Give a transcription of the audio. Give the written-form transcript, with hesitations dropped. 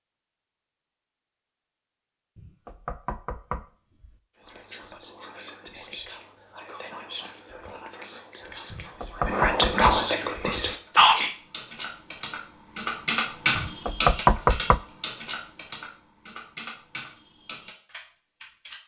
(no speech)